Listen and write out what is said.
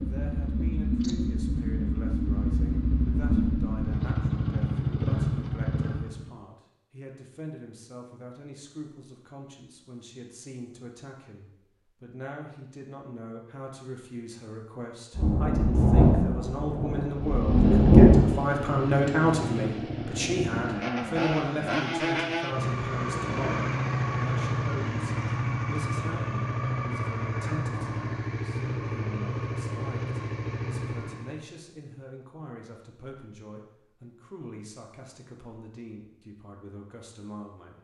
There had been a previous period of letter writing, but that had died a natural death through utter neglect on his part. He had defended himself without any scruples of conscience when she had seemed to attack him. But now he did not know how to refuse her request. I didn't think there was an old woman in the world that could get a £5 note out of me, but she had. If anyone left me £20,000 tomorrow, I should owe him something. Mrs. Houghton was very attentive to me, was pertinacious in her inquiries after Popenjoy, and cruelly sarcastic upon the Dean, occupied with Augusta Mildmay.